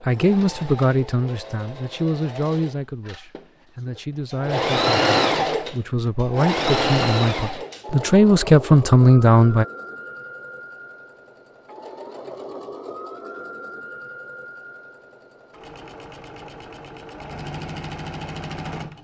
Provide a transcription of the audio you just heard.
I gave Mr. Bugatti to understand that she was as jolly as I could wish, and that she desired her comfort, which was about right fiction on my part. The tray was kept from tumbling down by